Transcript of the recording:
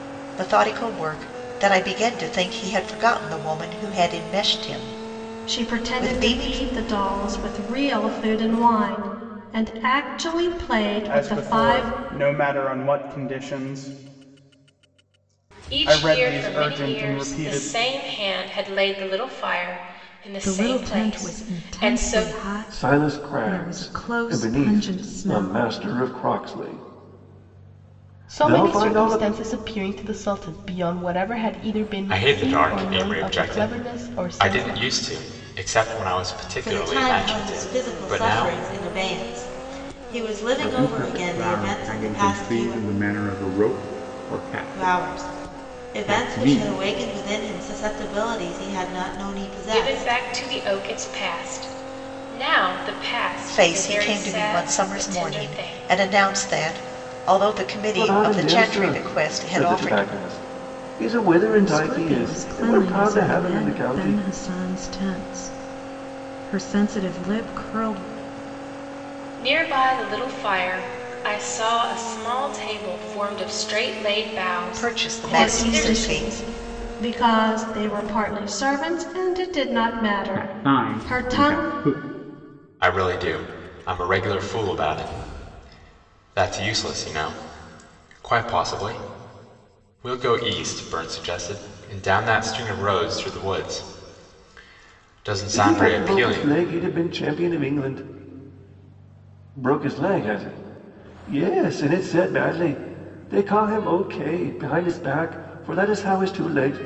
methodical work that I began to think he had forgotten the woman who had enmeshed him. She pretended to feed the dolls with real food and wine, and actually played with the five... no matter on what conditions. Each year for many years, the same hand had laid the little fire in the same place. The little tent was intensely hot. Silas Craggs, and beneath, the Master of Croxley. So many circumstances appearing to the Sultan beyond whatever had either been I hate the dark, Amory objected. I didn't used to, except when I was particularly imaginative. But now... in abeyance. He was living over again the events of the past few in the manner of a rope or cat. Hours. Events which had awakened within him susceptibilities he had not known he possessed. Given back to the oak its past. Now the past face he came to me one summer's morning and announced that, although the committee of the Chantry bequest had offered him... He's a withering tyke he is, and we're proud to have him in the county. Ben Hassan's tents. Her sensitive lip curled. Nearby the little fire, I saw a small table formed of straight-laid boughs. Purchased the magazines fees. Because they were partly servants, and it did not matter. Her tongue... I really do. I'm a regular fool about it. That's useless, you know. Quite possibly. We'll go east, Burns suggested, and down that string of roads through the woods. Doesn't sound very appealing. If he had broken his leg, he'd have been champion of England. Broke his leg, has it? Yes, and it's said badly. They call him OK behind his back, for that is how his two legs